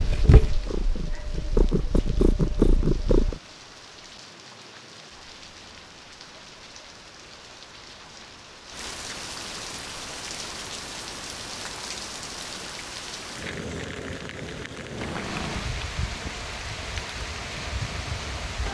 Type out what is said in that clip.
(no speech)